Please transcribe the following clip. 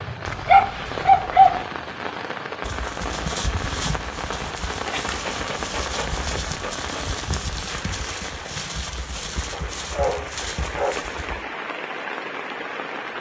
(no speech)